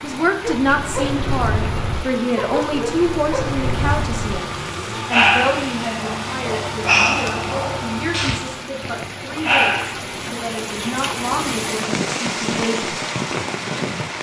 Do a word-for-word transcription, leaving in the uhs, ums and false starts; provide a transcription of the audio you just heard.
His work did not seem hard, for he had only two horses and a cow to see, and though he had been hired for a year, the year consisted of but three days, so that it was not long before he received his wages.